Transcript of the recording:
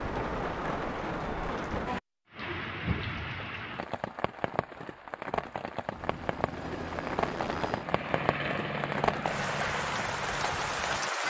(no speech)